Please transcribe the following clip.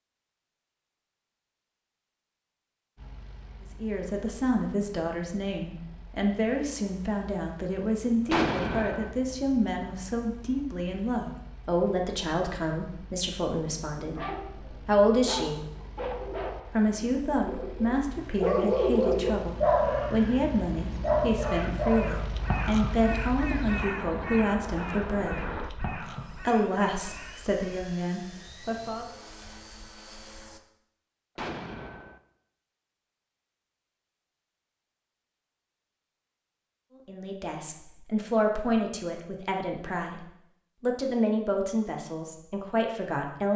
His ears at the sound of his daughter's name, and very soon found out that it was indeed with her that this young man was so deeply in love. "Oh, let the child come," Mr. Fulton responded. "How old is she?" From his youth up, Master Peter had hated trouble. When he had money, he spent it freely, and fed all the hungry folk who asked him for bread. "Alas!" said the young man, "her father..." Inlaid desk, and Flora pointed to it with evident pride, looked at the many boats and vessels, and quite forgot Ellen